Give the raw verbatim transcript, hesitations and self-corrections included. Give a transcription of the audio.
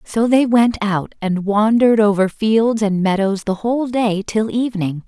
So they went out and wandered over fields and meadows the whole day till evening.